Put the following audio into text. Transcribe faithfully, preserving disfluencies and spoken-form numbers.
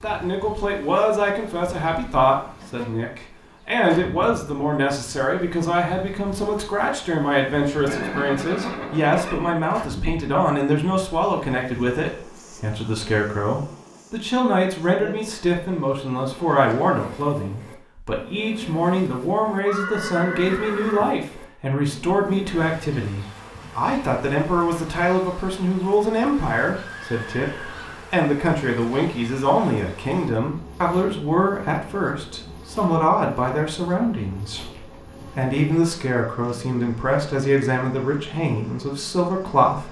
That nickel plate was, I confess, a happy thought, said Nick. And it was the more necessary because I had become somewhat scratched during my adventurous experiences. Yes, but my mouth is painted on and there's no swallow connected with it, answered the Scarecrow. The chill nights rendered me stiff and motionless, for I wore no clothing. But each morning the warm rays of the sun gave me new life and restored me to activity. I thought that Emperor was the title of a person who rules an empire, said Tip. And the country of the Winkies is only a kingdom. Travelers were, at first, somewhat awed by their surroundings. And even the Scarecrow seemed impressed as he examined the rich hangings of silver cloth